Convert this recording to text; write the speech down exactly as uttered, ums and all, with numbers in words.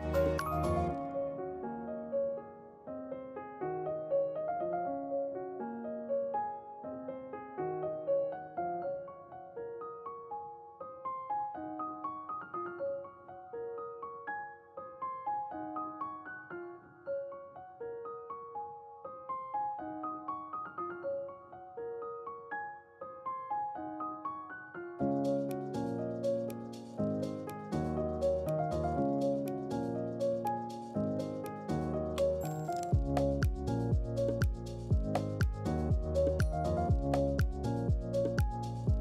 (no speech)